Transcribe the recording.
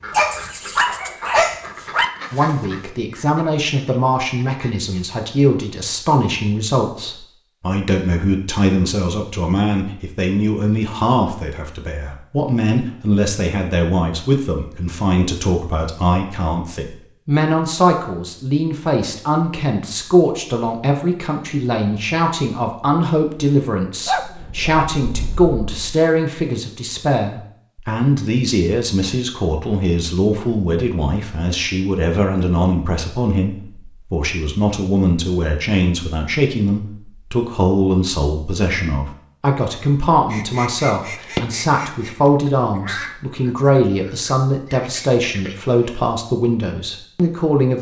1 week, the examination of the Martian mechanisms had yielded astonishing results. I don't know who'd tie themselves up to a man if they knew only half they'd have to bear. What men, unless they had their wives with them, confined to talk about, I can't think. Men on cycles, lean-faced, unkempt, scorched along every country lane, shouting of unhoped deliverance, shouting to gaunt, staring figures of despair. And these ears Mrs. Caudle, his lawful wedded wife, as she would ever and anon impress upon him, for she was not a woman to wear chains without shaking them, took whole and sole possession of. I got a compartment to myself and sat with folded arms, looking greyly at the sunlit devastation that flowed past the windows. The calling of